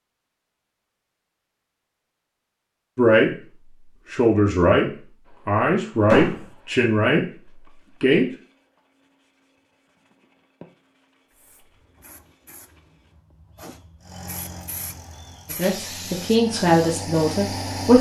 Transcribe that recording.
Right. Shoulders right. Eyes right. Chin right. Gate. The keen child is noted.